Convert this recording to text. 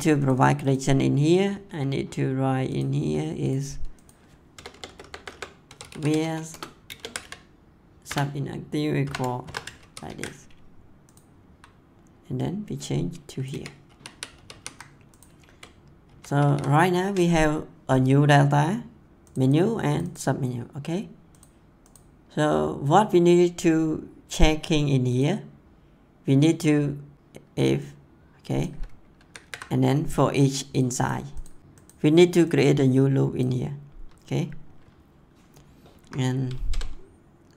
to provide correction in here, I need to write in here is where sub inactive equal like this, and then we change to here. So right now we have a new data menu and sub menu. Okay, so what we need to checking in here, we need to if, okay, and then for each inside we need to create a new loop in here. Okay, and